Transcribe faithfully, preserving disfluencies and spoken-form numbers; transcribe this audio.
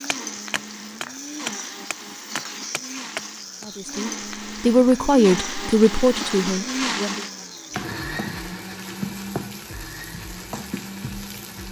Obviously, they were required to report to her when they